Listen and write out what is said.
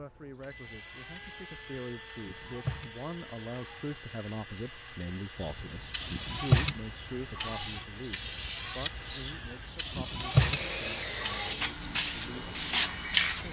Prerequisites. With Hypothesis theory of truth, which 1 allows truth to have an opposite, namely falseness. 2 makes truth a property of belief, but 3 makes it a property of both truth and belief.